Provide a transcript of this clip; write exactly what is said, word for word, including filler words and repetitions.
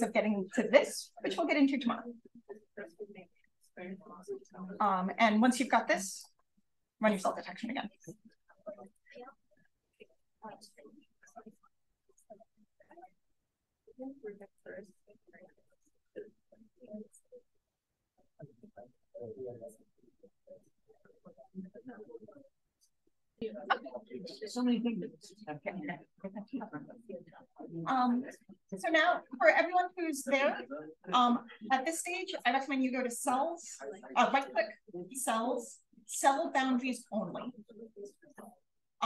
of getting to this, which we'll get into tomorrow. Um, and once you've got this, run your self-detection again. So many things. Okay. Um, so now for everyone who's there, um, at this stage, I recommend you go to cells, uh, right click cells, cell boundaries only.